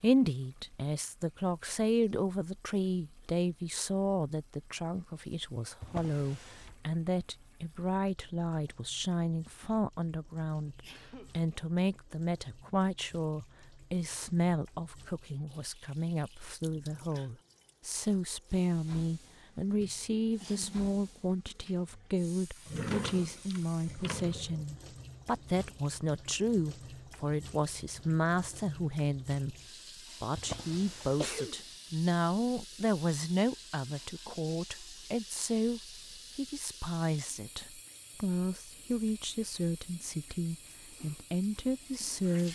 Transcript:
Indeed, as the clock sailed over the tree, Davy saw that the trunk of it was hollow, and that a bright light was shining far underground, and to make the matter quite sure, a smell of cooking was coming up through the hole. "So spare me, and receive the small quantity of gold which is in my possession." But that was not true, for it was his master who had them. But he boasted. Now there was no other to court, and so he despised it. First he reached a certain city, and entered the service